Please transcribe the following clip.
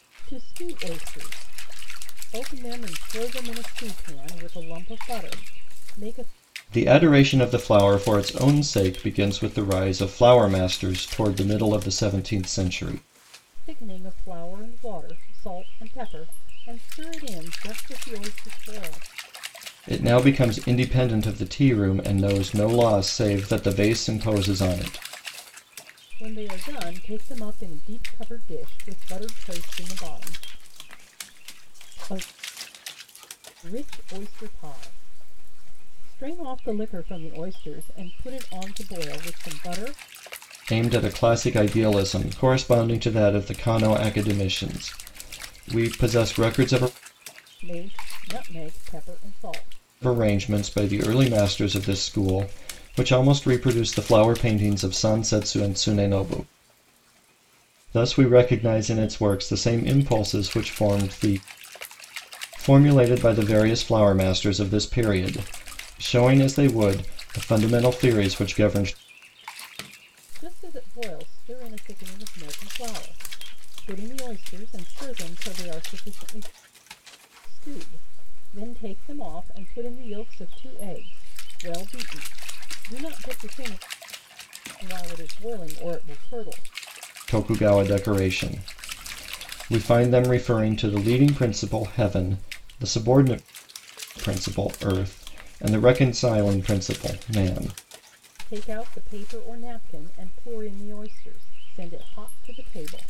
To stew oysters. Open them and throw them in a stew pan with a lump of butter. The adoration of the flower for its own sake begins with the rise of flower masters toward the middle of the 17th century. Thickening of flour and water, salt and pepper, and stir it in just as the oysters boil. It now becomes independent of the tea room and knows no laws save that the vase imposes on it. When they are done, take them up in a deep covered dish with butter placed in the bottom. A rich oyster pie. Strain off the liquor from the oysters and put it on to boil with some butter. Aimed at a classic idealism corresponding to that of the Kano academicians. We possess records of mace, nutmeg, pepper, and salt. Arrangements by the early masters of this school, which almost reproduce the flower paintings of Sansetsu and Tsunenobu. Thus we recognize in its works the same impulses which formed the formulated by the various flower masters of this period, showing as they would the fundamental theories which governed. Just as it boils, stir in a thickening of milk and flour. Put in the oysters and stir them till they are sufficiently stewed. Then take them off and put in the yolks of 2 eggs, well beaten. Do not put the thing while it is boiling or it will curdle. Tokugawa decoration. We find them referring to the leading principle, heaven, the subordinate principle, earth, and the reconciling principle, man. Take out the paper or napkin and pour in the oysters. Send it hot to the table.